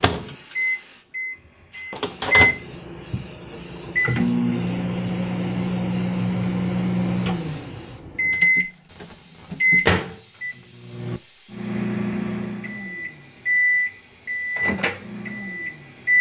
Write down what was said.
(no speech)